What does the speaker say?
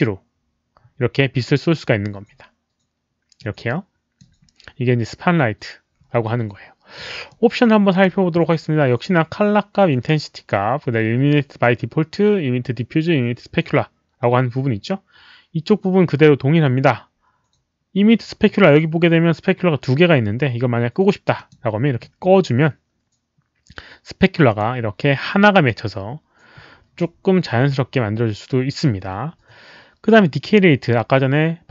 X로 이렇게 빛을 쏠 수가 있는 겁니다. 이렇게요. 이게 이제 스팟라이트라고 하는 거예요. 옵션을 한번 살펴보도록 하겠습니다. 역시나 컬러 값, 인텐시티 값, 그다음에 일루미네이트 바이 디폴트, 이미트 디퓨즈, 이미트 스페큘라라고 하는 부분 있죠. 이쪽 부분 그대로 동일합니다. 이미트 스페큘라 여기 보게 되면 스페큘라가 두 개가 있는데 이걸 만약 끄고 싶다라고 하면 이렇게 꺼주면 스페큘라가 이렇게 하나가 맺혀서 조금 자연스럽게 만들어질 수도 있습니다. 그 다음에 디케이 레이트, 아까 전에